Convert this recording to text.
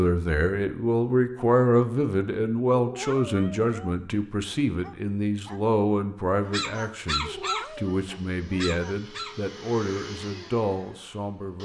there, it will require a vivid and well-chosen judgment to perceive it in these low and private actions, to which may be added that order is a dull, somber